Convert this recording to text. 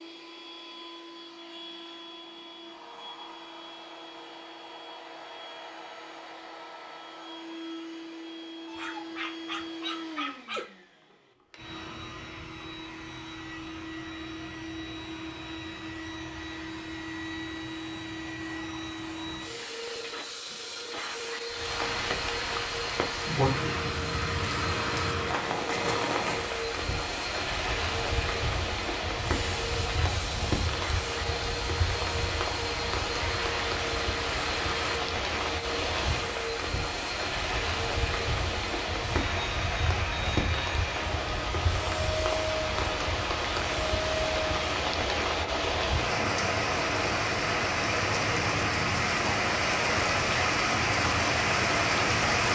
What?